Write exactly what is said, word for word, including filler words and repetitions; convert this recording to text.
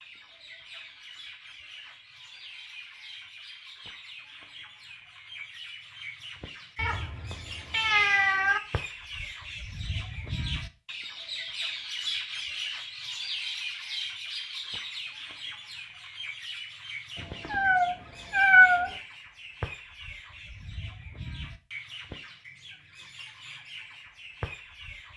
(no speech)